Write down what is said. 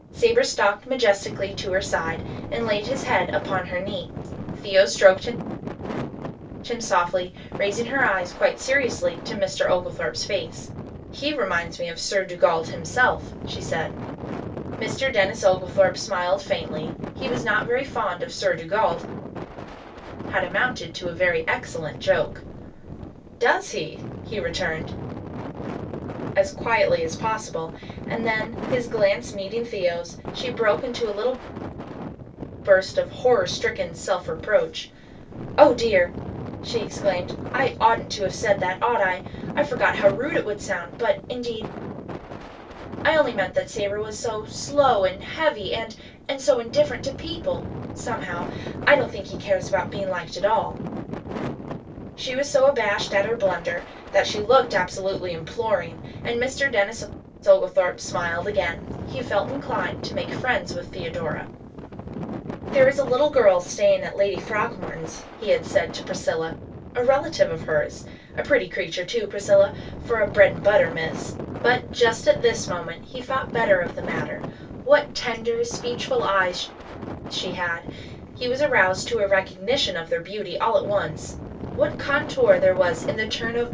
Saber stalked majestically to her side and laid his head upon her knee. Theo stroked him softly, raising her eyes quite seriously to Mr. Oglethorpe's face. "He reminds me of Sir Dugald himself," she said. Mr. Dennis Oglethorpe smiled faintly. He was not very fond of Sir Dugald. Had amounted to a very excellent joke. "Does he?" he returned, as quietly as possible, and then, his glance meeting Theo's, she broke into a little burst of horror-stricken self-reproach. "Oh, dear!" she exclaimed. "I oughtn't to have said that, ought I? I forgot how rude it would sound, but, indeed, I only meant that Saber was so slow and heavy and so indifferent to people. Somehow, I don't think he cares about being liked at all." She was so abashed at her blunder that she looked absolutely imploring, and Mr. Dennis Oglethorpe smiled again. He felt inclined to make friends with Theodora. "There is a little girl staying at Lady Throckmorton's," he had said to Priscilla. "A relative of hers. A pretty creature, too, Priscilla, for a bread-and-butter miss." But just at this moment he thought better of the matter. What tender, speechful eyes she had! He was aroused to a recognition of their beauty all at once. What contour there was in the turn of